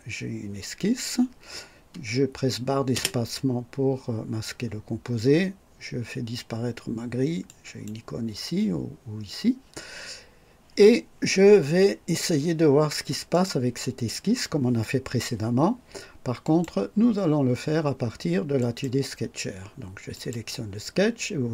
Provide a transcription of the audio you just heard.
j'ai une esquisse. Je presse barre d'espacement pour masquer le composé. Je fais disparaître ma grille. J'ai une icône ici ou ici. Et je vais essayer de voir ce qui se passe avec cette esquisse comme on a fait précédemment. Par contre, nous allons le faire à partir de l'atelier Sketcher. Donc je sélectionne le sketch. Et vous